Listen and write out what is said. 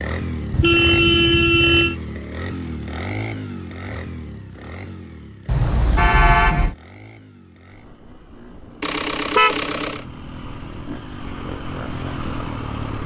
(no speech)